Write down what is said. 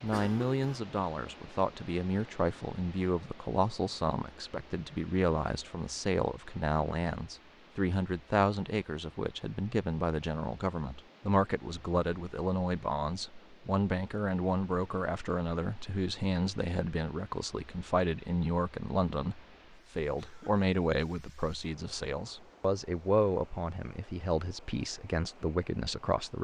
$9 million were thought to be a mere trifle in view of the colossal sum expected to be realized from the sale of canal lands, 300,000 acres of which had been given by the general government. The market was glutted with Illinois bonds, one banker and one broker after another, to whose hands they had been recklessly confided in New York and London, failed or made away with the proceeds of sales. It was a woe upon him if he held his peace against the wickedness across the river.